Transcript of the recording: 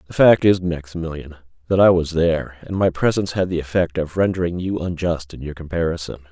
The fact is, Maximilian, that I was there, and my presence had the effect of rendering you unjust in your comparison.